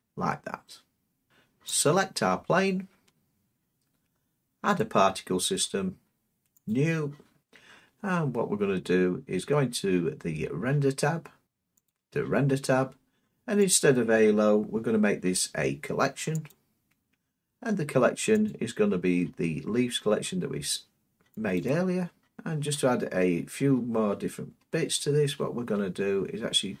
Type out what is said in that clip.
like that. Select our plane, add a particle system, new, and what we're going to do is go into the render tab, and instead of halo we're going to make this a collection, and the collection is going to be the leaves collection that we made earlier. And just to add a few more different bits to this, what we're going to do is actually